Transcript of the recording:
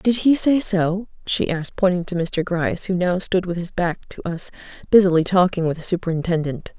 "Did he say so?" she asked, pointing to Mr. Gryce, who now stood with his back to us, busily talking with the superintendent.